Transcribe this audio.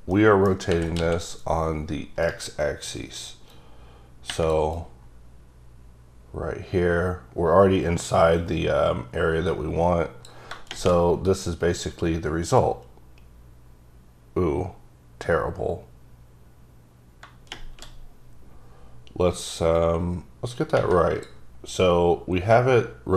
we are rotating this on the x-axis. So right here, we're already inside the area that we want. So this is basically the result. Ooh, terrible. Let's get that right. So we have it